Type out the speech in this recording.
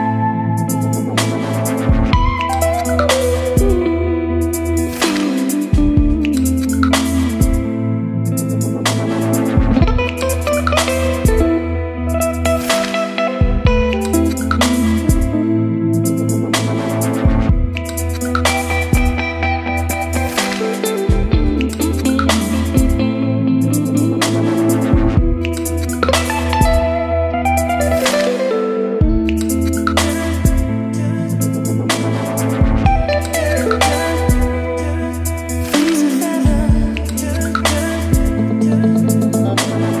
(no speech)